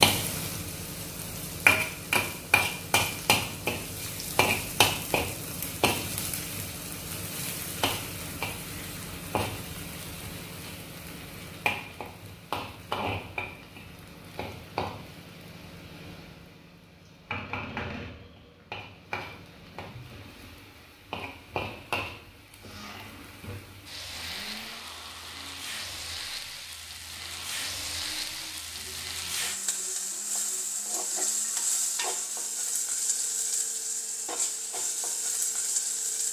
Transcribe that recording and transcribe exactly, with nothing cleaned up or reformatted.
(no speech)